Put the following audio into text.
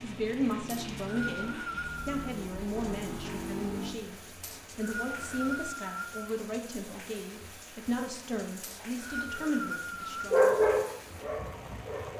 His beard and mustache had grown again, now heavier and more mannish with having been shaved, and the white seam of the scar over the right temple gave, if not a stern, at least a determined look to the strong.